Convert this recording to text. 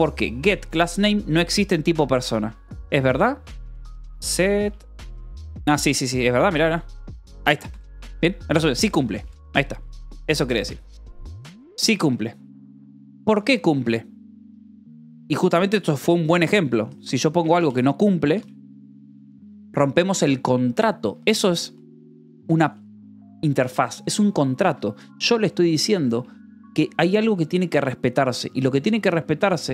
porque getClassName no existe en tipo persona. ¿Es verdad? Set... Ah, sí, es verdad, mirá. Ahí está. Bien, en resumen, sí cumple. Ahí está. Eso quiere decir. Sí cumple. ¿Por qué cumple? Y justamente esto fue un buen ejemplo. Si yo pongo algo que no cumple, rompemos el contrato. Eso es una interfaz, es un contrato. Yo le estoy diciendo que hay algo que tiene que respetarse. Y lo que tiene que respetarse